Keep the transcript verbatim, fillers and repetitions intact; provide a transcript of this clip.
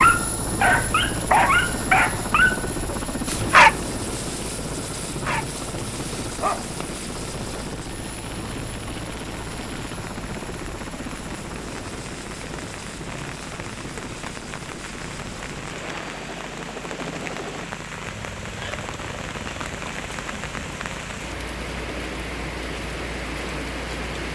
(no speech)